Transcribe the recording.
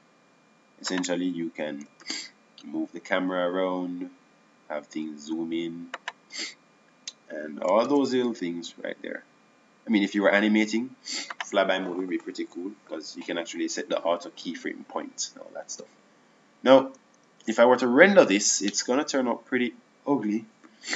Essentially, you can move the camera around, have things zoom in, and all those little things right there. I mean, if you were animating, flyby mode would be pretty cool because you can actually set the auto keyframe points and all that stuff. Now, if I were to render this, it's gonna turn out pretty ugly